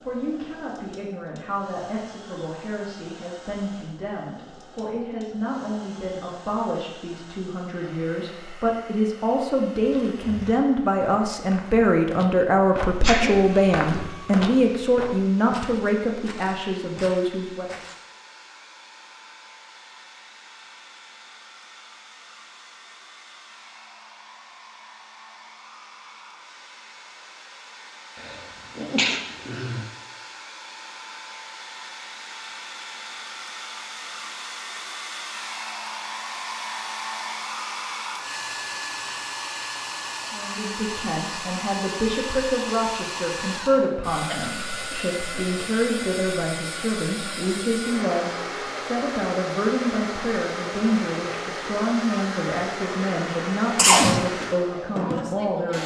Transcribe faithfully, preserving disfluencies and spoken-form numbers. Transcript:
For you cannot be ignorant how that execrable heresy has been condemned, for it has not only been abolished these two hundred years, but it is also daily condemned by us and buried under our perpetual ban, and we exhort you not to rake up the ashes of those whose weapons. Kent, and had the bishopric of Rochester conferred upon him. Ships being carried thither by his servants, weak as he was, set about averting by prayer the danger which the strong hands of active men had not been able to overcome with all their